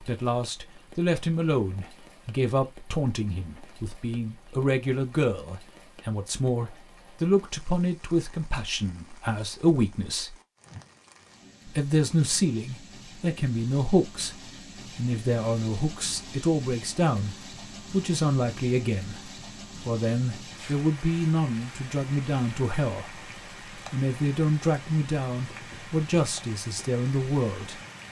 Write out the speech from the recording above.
At last they left him alone and gave up taunting him with being a regular girl, and what's more, they looked upon it with compassion as a weakness. If there's no ceiling, there can be no hooks, and if there are no hooks, it all breaks down, which is unlikely again, for then there would be none to drag me down to hell, and if they don't drag me down, what justice is there in the world?